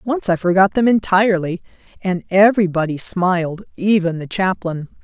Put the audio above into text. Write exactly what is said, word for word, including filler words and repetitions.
Once I forgot them entirely, and everybody smiled, even the chaplain.